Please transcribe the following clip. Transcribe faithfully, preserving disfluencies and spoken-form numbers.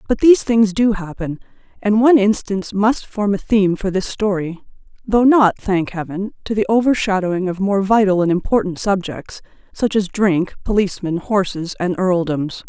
But these things do happen, and one instance must form a theme for this story, though not, thank heaven, to the overshadowing of more vital and important subjects, such as drink, policemen, horses, and earldoms.